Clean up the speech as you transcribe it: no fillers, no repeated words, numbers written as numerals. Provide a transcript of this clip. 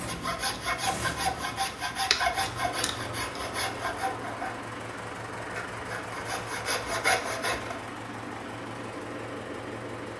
(no speech)